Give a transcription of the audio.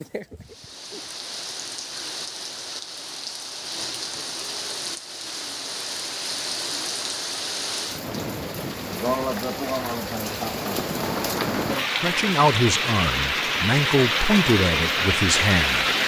Stretching out his arm, Manco pointed at it with his hand.